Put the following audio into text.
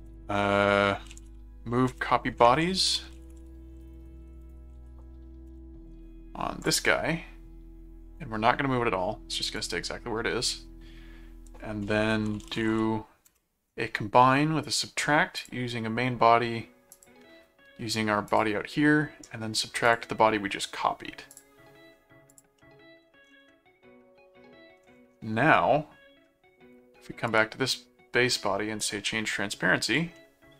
Move copy bodies on this guy. And we're not going to move it at all. It's just going to stay exactly where it is. And then do a combine with a subtract using a main body, using our body out here, and then subtract the body we just copied. Now, if we come back to this base body and say change transparency,